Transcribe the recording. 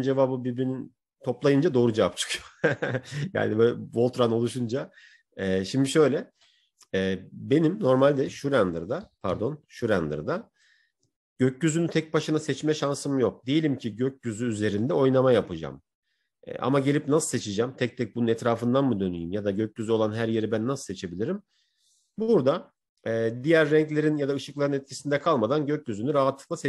cevabı birbirini toplayınca doğru cevap çıkıyor. Yani böyle Voltran oluşunca. Şimdi şöyle. Benim normalde şu-render'da gökyüzünü tek başına seçme şansım yok. Diyelim ki gökyüzü üzerinde oynama yapacağım. Ama gelip nasıl seçeceğim? Tek tek bunun etrafından mı döneyim? Ya da gökyüzü olan her yeri ben nasıl seçebilirim? Burada diğer renklerin ya da ışıkların etkisinde kalmadan gökyüzünü rahatlıkla